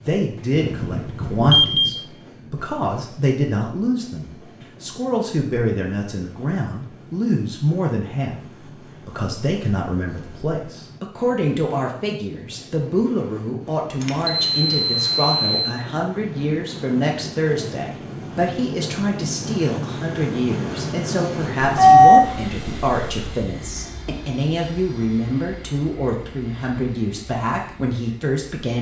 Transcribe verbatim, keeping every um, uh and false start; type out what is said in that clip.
They did collect quantities because they did not lose them. Squirrels who bury their nuts in the ground lose more than half because they cannot remember the place. According to our figures, the Boolooroo ought to march into this grotto a hundred years from next Thursday. But he is trying to steal a hundred years, and so perhaps he won't enter the Arch of Phinis. And any of you remember two or three hundred years back when he first began